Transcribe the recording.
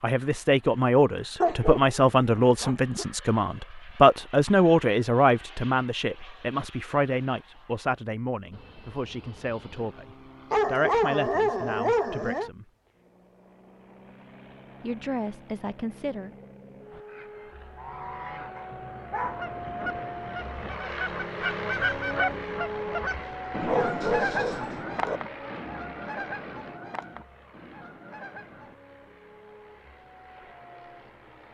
I have this day got my orders to put myself under Lord St. Vincent's command. But as no order is arrived to man the ship, it must be Friday night or Saturday morning before she can sail for Torbay. Direct my letters now to Brixham. Your dress as I consider.